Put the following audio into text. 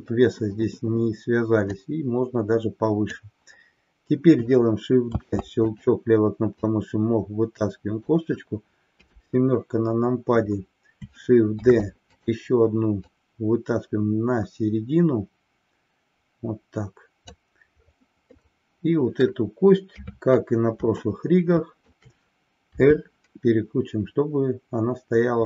веса здесь не связались, и можно даже повыше. Теперь делаем Shift-D, щелчок левой кнопкой мыши, мов, вытаскиваем косточку. Семерка на нампаде, Shift-D, еще одну вытаскиваем на середину. Вот так. И вот эту кость, как и на прошлых ригах, L перекручиваем, чтобы она стояла